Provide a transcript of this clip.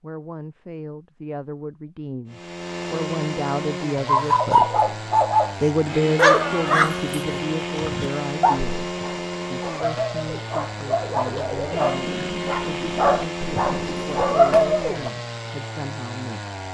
Where one failed, the other would redeem. Where one doubted, the other would hope. They would bear their children to be the vehicle of their ideals. Expressing the secret of their values, to become what they had somehow missed.